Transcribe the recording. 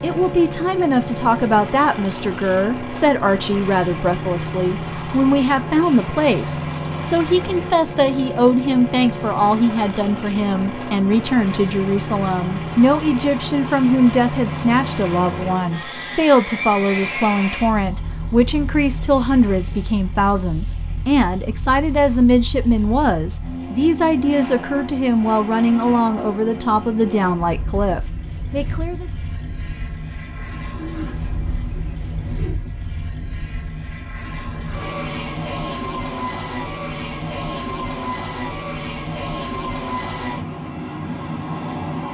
"It will be time enough to talk about that, Mr. Gurr," said Archie rather breathlessly, "when we have found the place." So he confessed that he owed him thanks for all he had done for him, and returned to Jerusalem. No Egyptian from whom death had snatched a loved one failed to follow the swelling torrent, which increased till hundreds became thousands. And, excited as the midshipman was, these ideas occurred to him while running along over the top of the downlight cliff. They cleared the